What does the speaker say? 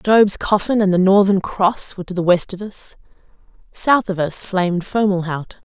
Job's coffin and the Northern Cross were to the west of us. South of us flamed Fomalhaut.